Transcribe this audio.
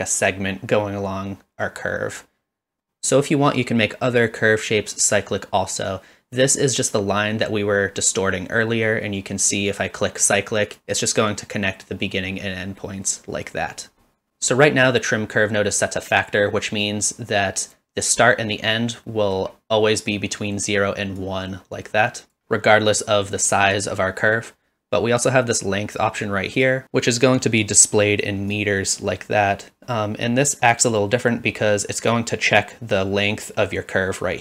a segment going along our curve. So if you want, you can make other curve shapes cyclic also. This is just the line that we were distorting earlier, and you can see if I click cyclic, it's just going to connect the beginning and end points like that. So right now the trim curve node is set to factor, which means that the start and the end will always be between 0 and 1 like that, regardless of the size of our curve. But we also have this length option right here, which is going to be displayed in meters like that. And this acts a little different because it's going to check the length of your curve right